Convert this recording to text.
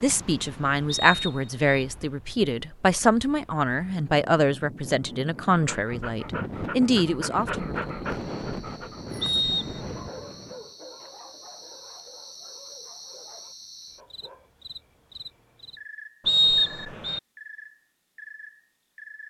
This speech of mine was afterwards variously repeated, by some to my honor, and by others represented in a contrary light. Indeed, it was often...